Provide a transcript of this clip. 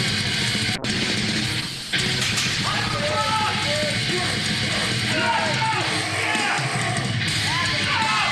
(no speech)